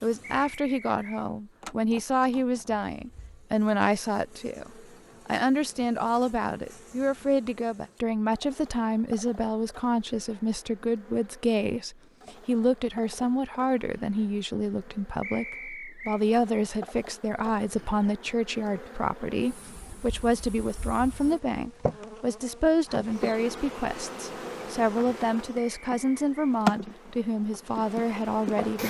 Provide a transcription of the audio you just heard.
It was after he got home, when he saw he was dying, and when I saw it too. I understand all about it. We were afraid to go back. During much of the time, Isabel was conscious of Mr. Goodwood's gaze. He looked at her somewhat harder than he usually looked in public, while the others had fixed their eyes upon the churchyard property, which was to be withdrawn from the bank, was disposed of in various bequests, several of them to those cousins in Vermont to whom his father had already been